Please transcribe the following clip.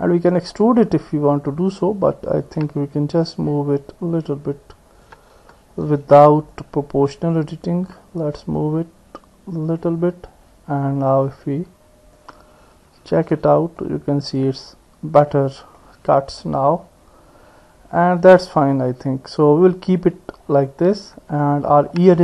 and we can extrude it if we want to do so, but I think we can just move it a little bit without proportional editing. Let's move it a little bit, and now if we check it out, you can see it's better cuts now, and that's fine I think. So we'll keep it like this, and our